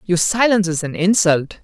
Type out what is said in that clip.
You silence is an insult.